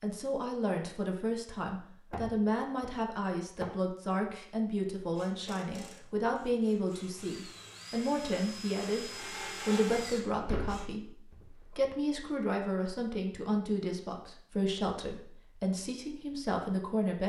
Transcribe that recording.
And so I learned for the first time that a man might have eyes that looked dark and beautiful and shining without being able to see. "And Morten," he added, when the butler brought the coffee, "get me a screwdriver or something to undo this box for a shelter." And seating himself in the corner